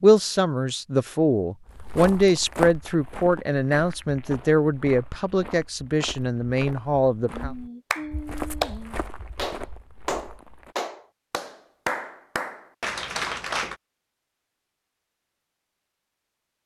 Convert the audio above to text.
Will Summers, the fool, one day spread through court an announcement that there would be a public exhibition in the main hall of the palace.